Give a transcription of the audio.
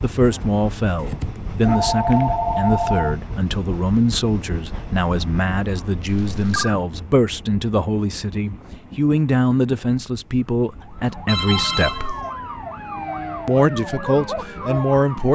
The first wall fell, then the second and the third, until the Roman soldiers, now as mad as the Jews themselves, burst into the holy city, hewing down the defenseless people at every step. More difficult and more important